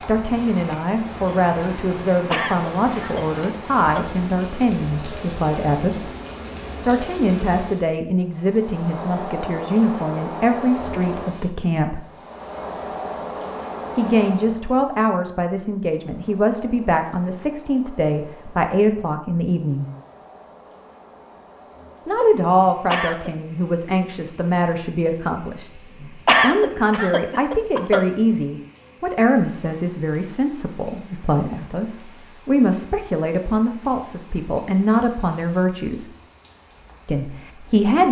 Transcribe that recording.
D'Artagnan and I, or rather, to observe the chronological order, I am D'Artagnan, replied Athos. D'Artagnan passed the day in exhibiting his musketeer's uniform in every street of the camp. He gained just 12 hours by this engagement. He was to be back on the 16th day by 8 o'clock in the evening. Not at all, cried D'Artagnan, who was anxious the matter should be accomplished. On the contrary, I think it very easy. What Aramis says is very sensible, replied Athos. We must speculate upon the faults of people, and not upon their virtues. He had